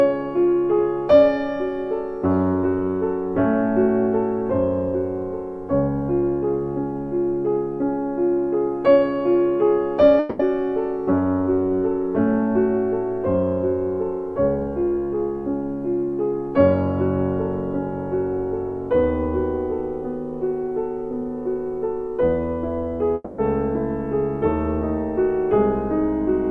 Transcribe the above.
(no speech)